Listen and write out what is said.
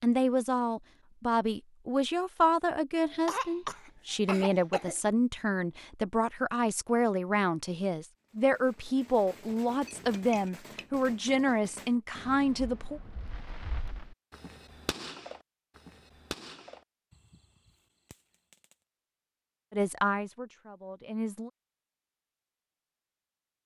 and they was all, "Bobby, was your father a good husband?" she demanded with a sudden turn that brought her eyes squarely round to his. "There are people, lots of them, who are generous and kind to the poor." But his eyes were troubled and his